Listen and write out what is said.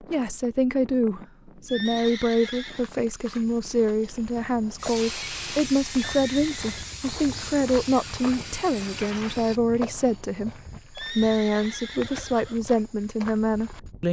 Yes, I think I do," said Mary bravely, her face getting more serious and her hands cold. "It must be Fred Vincent. I think Fred ought not to need telling again what I have already said to him," Mary answered with a slight resentment in her manner.